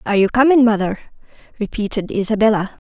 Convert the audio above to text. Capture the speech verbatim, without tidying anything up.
"Are you coming, mother?" repeated Isabella.